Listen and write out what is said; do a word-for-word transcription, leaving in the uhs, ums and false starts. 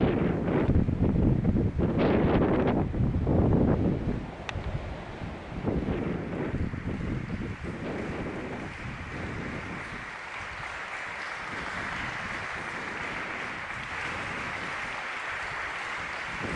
(no speech)